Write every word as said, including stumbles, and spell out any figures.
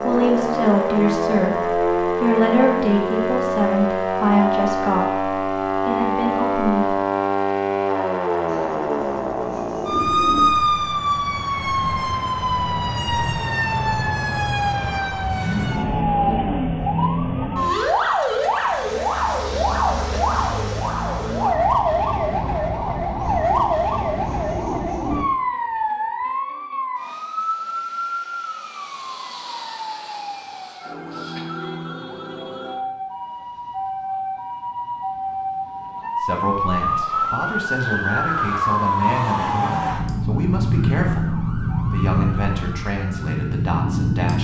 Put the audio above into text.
Williams Till, dear Sir, your letter of date April seventh I have just got. It had been opened. Several plants. Father says Eradicate saw the man and the girl, so we must be careful. The young inventor translated the dots and dashes.